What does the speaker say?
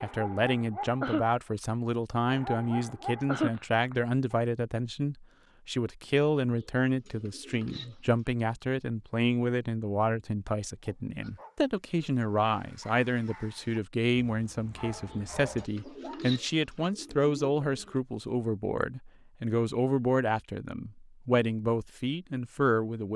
after letting it jump about for some little time to amuse the kittens and attract their undivided attention, she would kill and return it to the stream, jumping after it and playing with it in the water to entice a kitten in. That occasion arise, either in the pursuit of game or in some case of necessity, and she at once throws all her scruples overboard, and goes overboard after them, wetting both feet and fur with a